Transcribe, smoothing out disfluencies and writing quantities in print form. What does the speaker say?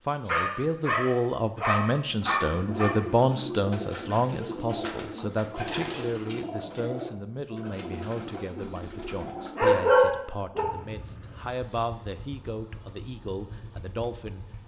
Finally, build the wall of dimension stone with the bond stones as long as possible, so that particularly the stones in the middle may be held together by the joints. They are set apart in the midst, high above the he-goat or the eagle and the dolphin,